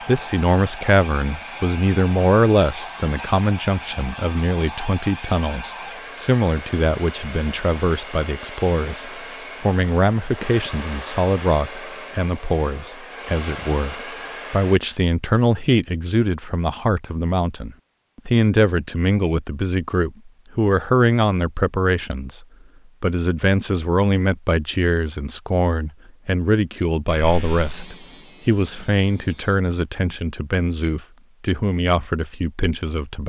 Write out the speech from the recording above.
This enormous cavern was neither more or less than the common junction of nearly 20 tunnels, similar to that which had been traversed by the explorers, forming ramifications in the solid rock and the pores, as it were, by which the internal heat exuded from the heart of the mountain. He endeavored to mingle with the busy group, who were hurrying on their preparations, but his advances were only met by jeers and scorn, and ridiculed by all the rest. He was fain to turn his attention to Ben Zoof, to whom he offered a few pinches of tobacco.